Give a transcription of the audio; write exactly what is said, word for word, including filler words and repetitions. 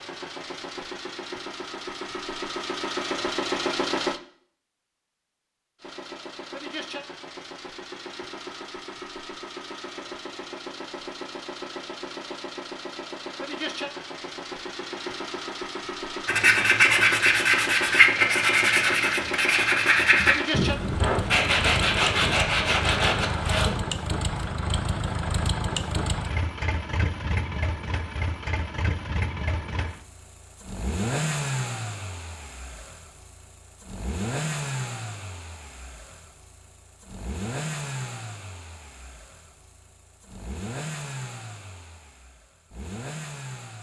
Let me just check. Let me just check. Let me just check.